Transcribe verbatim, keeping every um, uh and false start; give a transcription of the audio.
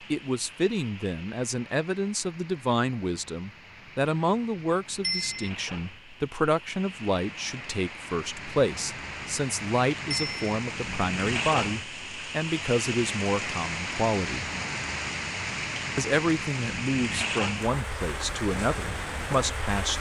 It was fitting then, as an evidence of the divine wisdom, that among the works of distinction, the production of light should take first place, since light is a form of the primary body, and because it is more common quality. As everything that moves from one place to another must pass